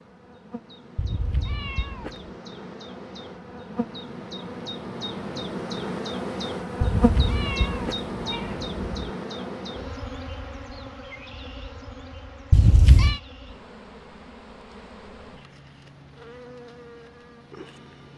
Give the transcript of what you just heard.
(no speech)